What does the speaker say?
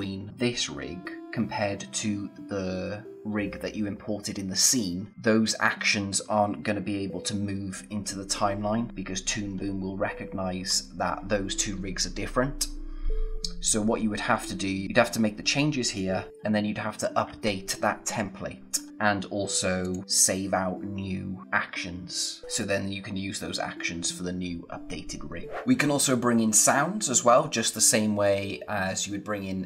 between this rig compared to the rig that you imported in the scene, those actions aren't going to be able to move into the timeline because Toon Boom will recognize that those two rigs are different. So what you would have to do, you'd have to make the changes here, and then you'd have to update that template and also save out new actions. So then you can use those actions for the new updated rig. We can also bring in sounds as well, just the same way as you would bring in